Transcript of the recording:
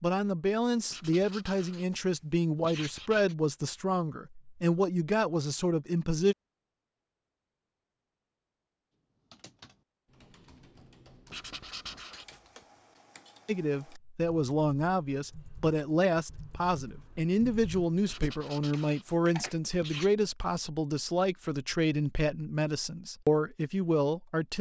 But on the balance, the advertising interest being wider spread was the stronger, and what you got was a sort of imposition. Negative that was long obvious, but at last positive. An individual newspaper owner might, for instance, have the greatest possible dislike for the trade in patent medicines, or, if you will, artistic